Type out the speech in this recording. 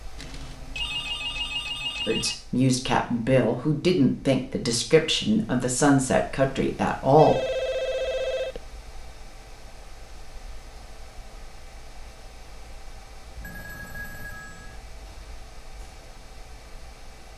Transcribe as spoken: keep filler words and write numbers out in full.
mused Captain Bill, who didn't think the description of the Sunset Country at all.